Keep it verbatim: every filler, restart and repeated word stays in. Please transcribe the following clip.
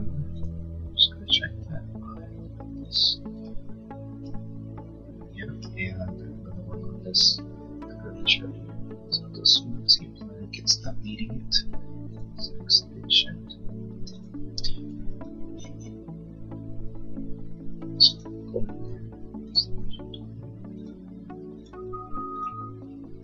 Just gonna check that this. Yeah, and I'm gonna work on this curvature. So this one seems like it's not needing it. So extension. So go ahead.